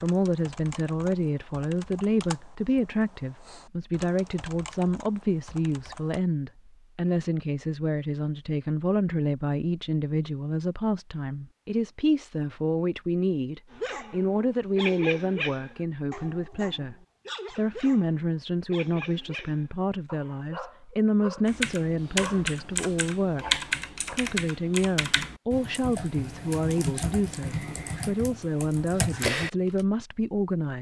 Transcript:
From all that has been said already, it follows that labor, to be attractive, must be directed towards some obviously useful end, unless in cases where it is undertaken voluntarily by each individual as a pastime. It is peace, therefore, which we need, in order that we may live and work in hope and with pleasure. There are few men, for instance, who would not wish to spend part of their lives in the most necessary and pleasantest of all work, cultivating the earth. All shall produce who are able to do so, but also, undoubtedly, his labour must be organized.